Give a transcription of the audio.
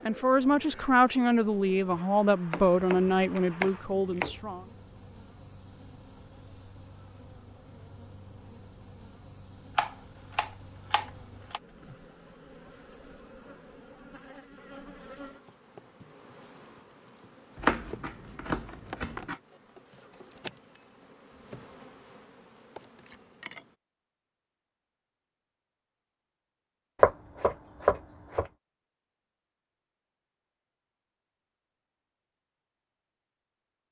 and for as much as crouching under the lee of a hauled-up boat on a night when it blew cold and strong,